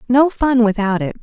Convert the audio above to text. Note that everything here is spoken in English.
No fun without it.